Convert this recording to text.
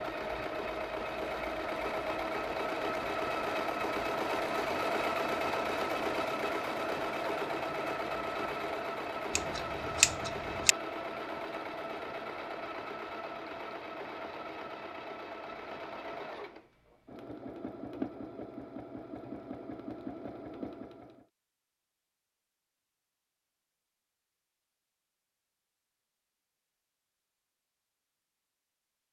(no speech)